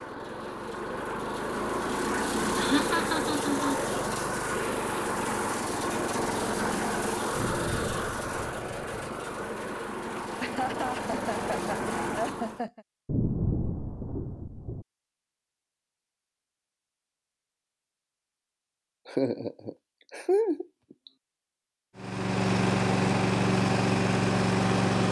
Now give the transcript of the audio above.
(no speech)